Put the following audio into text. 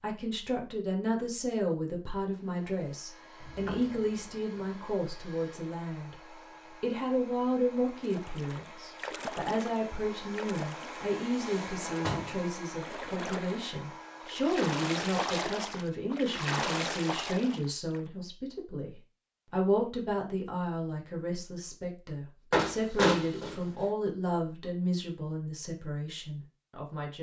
I constructed another sail with a part of my dress, and eagerly steered my course towards the land. It had a wild and rocky appearance, but as I approached nearer, I easily perceived the traces of cultivation. Surely it is not the custom of Englishmen to receive strangers so inhospitably. I walked about the isle like a restless spectre, separated from all it loved and miserable in the separation of my journey.